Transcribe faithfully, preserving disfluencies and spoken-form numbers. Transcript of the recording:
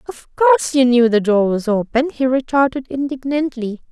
Of course you knew the door was open, he retorted indignantly.